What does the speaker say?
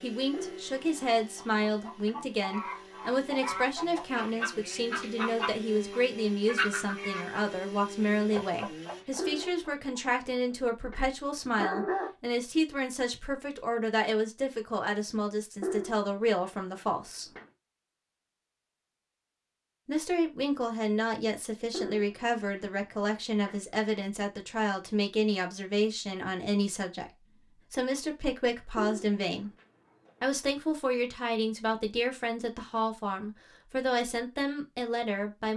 He winked, shook his head, smiled, winked again, and with an expression of countenance which seemed to denote that he was greatly amused with something or other, walked merrily away. His features were contracted into a perpetual smile, and his teeth were in such perfect order that it was difficult at a small distance to tell the real from the false. Mr. Winkle had not yet sufficiently recovered the recollection of his evidence at the trial to make any observation on any subject, so Mr. Pickwick paused in vain. I was thankful for your tidings about the dear friends at the Hall Farm, for though I sent them a letter by